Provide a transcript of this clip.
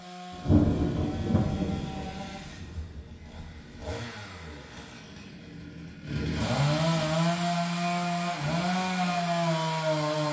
(no speech)